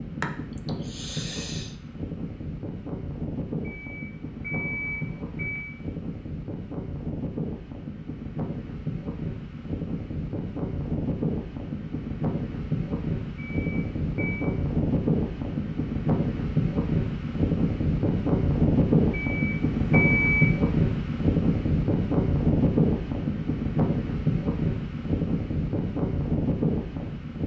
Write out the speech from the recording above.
(no speech)